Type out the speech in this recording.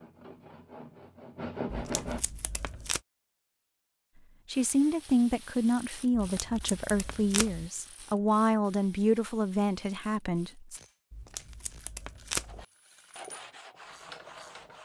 She seemed a thing that could not feel the touch of earthly years. A wild and beautiful event had happened.